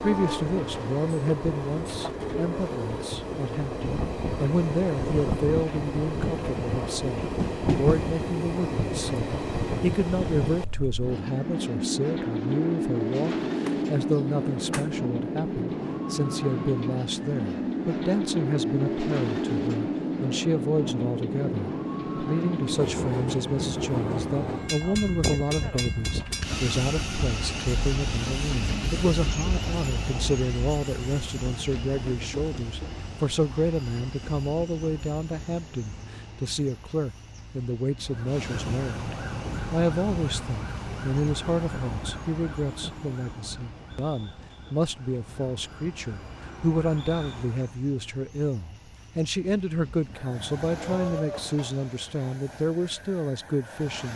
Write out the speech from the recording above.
Previous to this, Ronald had been once, and but once, at Hampton, and when there he had failed in being comfortable himself, or in making the woodlands so. He could not revert to his old habits, or sit, or move, or walk, as though nothing special had happened since he had been last there. But dancing has been a peril to her, and she avoids it altogether, pleading to such friends as Mrs. Jones that a woman with a lot of babies was out of place tapering a ballerina. It was a high honor, considering all that rested on Sir Gregory's shoulders, for so great a man to come all the way down to Hampton to see a clerk in the Weights and Measures married. I have always thought, and in his heart of hearts he regrets the legacy. John must be a false creature, who would undoubtedly have used her ill. And she ended her good counsel by trying to make Susan understand that there were still as good fish in